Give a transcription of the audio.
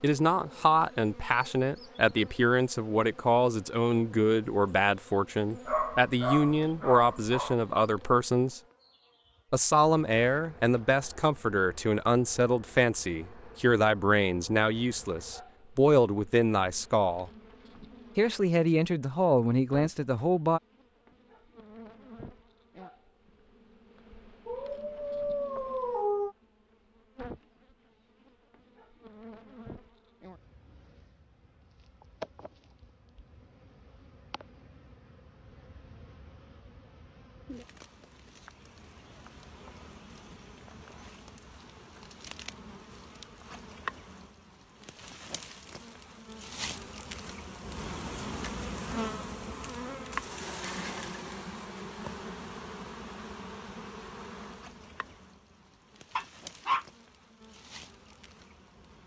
It is not hot and passionate at the appearance of what it calls its own good or bad fortune, at the union or opposition of other persons. A solemn air, and the best comforter to an unsettled fancy, cure thy brains, now useless, boiled within thy skull. Scarcely had he entered the hall when he glanced at the whole body.